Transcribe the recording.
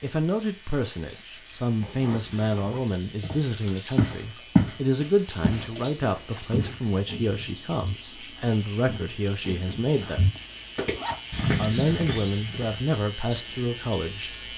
If a noted personage, some famous man or woman, is visiting the country, it is a good time to write up the place from which he or she comes, and the record he or she has made there. Are men and women who have never passed through a college.